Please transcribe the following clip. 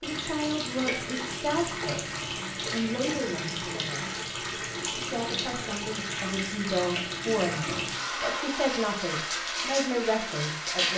The child works with self-help and later learns to love it. Self-help something of a dog for him. But she says nothing, made no reference at